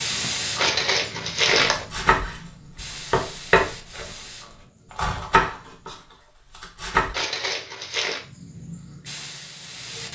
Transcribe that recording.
(no speech)